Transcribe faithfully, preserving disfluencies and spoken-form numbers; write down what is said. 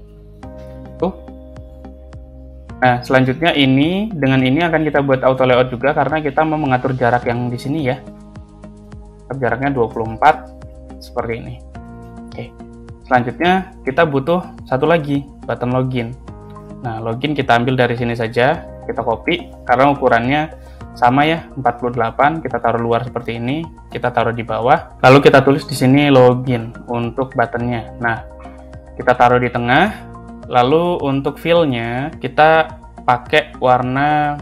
Tuh. Nah, selanjutnya ini dengan ini akan kita buat auto layout juga karena kita mau mengatur jarak yang di sini ya. Jaraknya dua puluh empat seperti ini. Oke. Selanjutnya kita butuh satu lagi, button login. Nah, login kita ambil dari sini saja, kita copy karena ukurannya sama ya, empat puluh delapan, kita taruh luar seperti ini, kita taruh di bawah. Lalu kita tulis di sini login untuk buttonnya. Nah, kita taruh di tengah. Lalu untuk fill-nya kita pakai warna